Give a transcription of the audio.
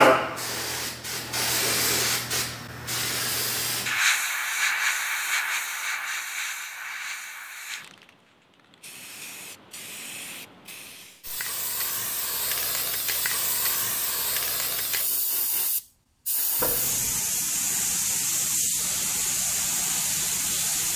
(no speech)